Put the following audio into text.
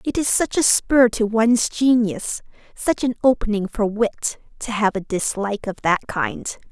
It is such a spur to one's genius, such an opening for wit, to have a dislike of that kind.